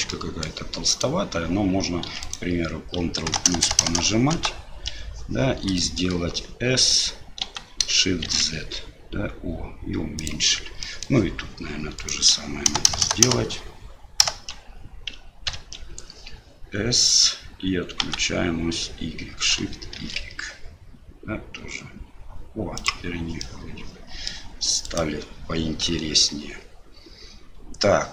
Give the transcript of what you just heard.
какая-то толстоватая, но можно, к примеру, Ctrl плюс понажимать, да, и сделать S, Shift Z, да, и уменьшили. Ну и тут, наверное, то же самое надо сделать. S и отключаем ось Y, Shift Y, да, тоже. Теперь они вроде бы стали поинтереснее. Так.